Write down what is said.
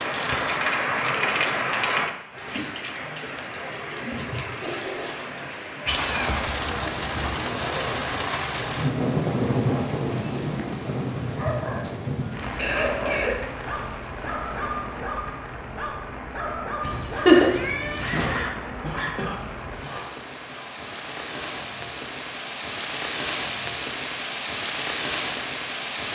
(no speech)